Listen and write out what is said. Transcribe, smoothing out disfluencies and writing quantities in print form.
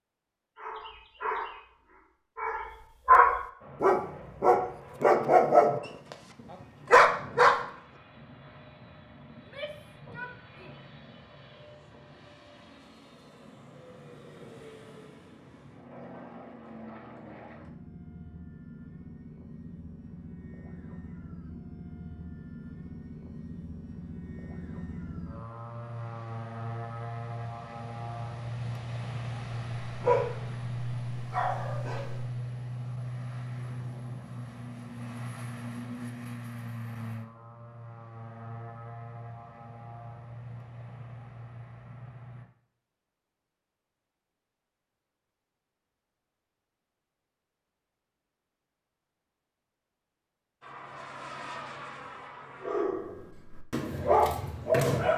(no speech)